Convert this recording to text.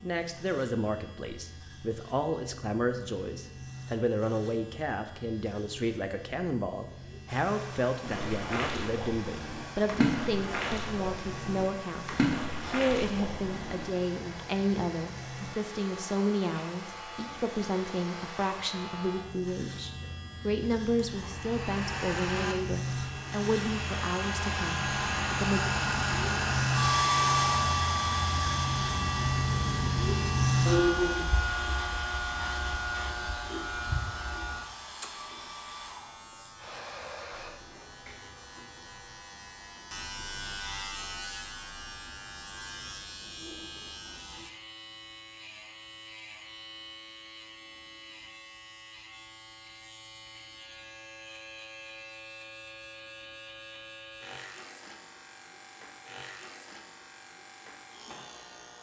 Next, there was the marketplace, with all its clamorous joys, and when the runaway calf came down the street like a cannonball, Harold felt that he had not lived in vain. But of these things Cornwall takes no account. Here it had been a day like any other, consisting of so many hours, each representing a fraction of the weekly wage. Great numbers were still bent over their labor, and would be for hours to come.